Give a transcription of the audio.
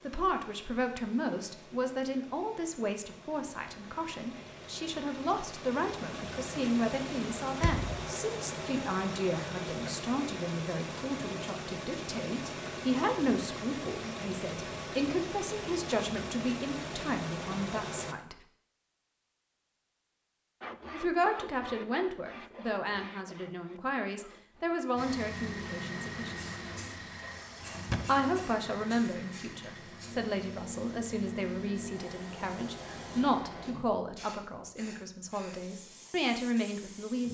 The part which provoked her most was that in all this waste of foresight and caution she should have lost the right moment for seeing whether he saw them. Since the idea had been started in the very quarter which ought to dictate, he had no scruple, he said, in confessing his judgment to be entirely on that side. With regard to Captain Wentworth, though Anne hazarded no inquiries, there was voluntary communication sufficient. "I hope I shall remember in future," said Lady Russell, as soon as they were reseated in the carriage, "not to call at Uppercross in the Christmas holidays." Henrietta remained with Louisa.